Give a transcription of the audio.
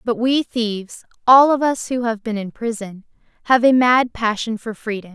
But we thieves, all of us who have been in prison, have a mad passion for freedom.